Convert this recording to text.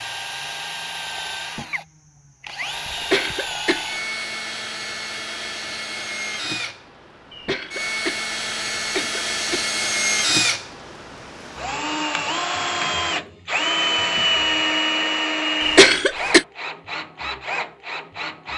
(no speech)